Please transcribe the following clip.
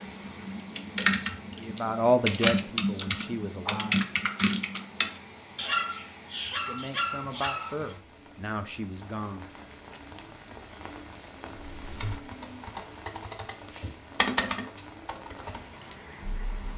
About all the dead people when she was alive. To make some about her, now she was gone.